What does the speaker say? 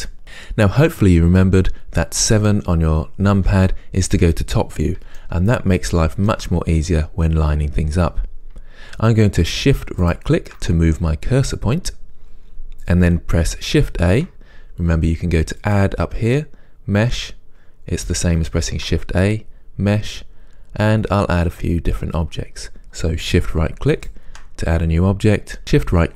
select. Now hopefully you remembered that 7 on your numpad is to go to top view, and that makes life much more easier when lining things up. I'm going to shift right click to move my cursor point, and then press Shift A. Remember, you can go to add up here, mesh, it's the same as pressing Shift A, mesh, and I'll add a few different objects. So shift right click to add a new object, shift right